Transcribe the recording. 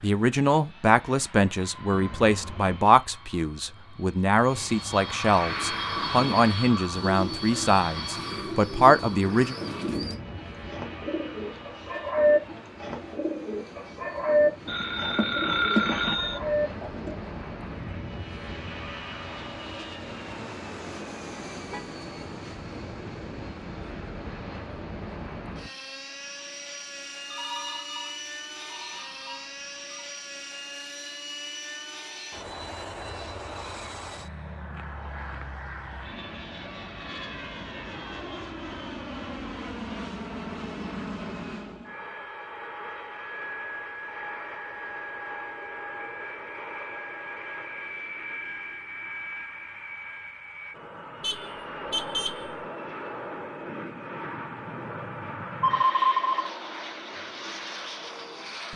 The original backless benches were replaced by box pews with narrow seats like shelves, hung on hinges around 3 sides, but part of the original.